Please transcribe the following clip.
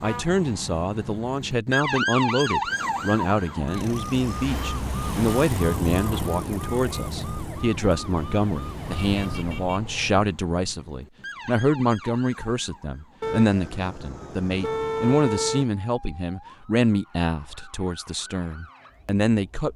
I turned and saw that the launch had now been unloaded, run out again, and was being beached, and the white-haired man was walking towards us. He addressed Montgomery. The hands in the launch shouted derisively, and I heard Montgomery curse at them, and then the captain, the mate, and one of the seamen helping him ran me aft towards the stern. And then they cut